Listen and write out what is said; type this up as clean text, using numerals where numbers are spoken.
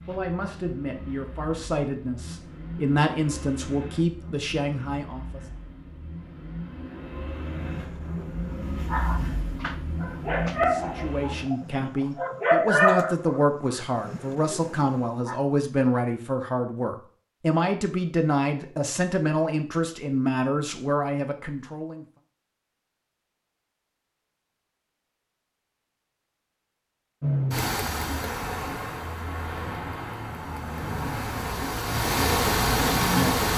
Well, I must admit, your farsightedness in that instance will keep the Shanghai office. Situation, Cappy. It was not that the work was hard, for Russell Conwell has always been ready for hard work. Am I to be denied a sentimental interest in matters where I have a controlling...